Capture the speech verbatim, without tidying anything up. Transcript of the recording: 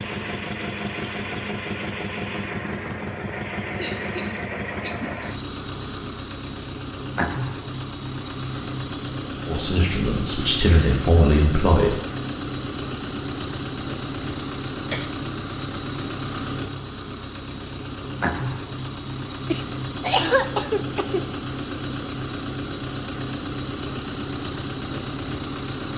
was instruments which tyranny formerly employed.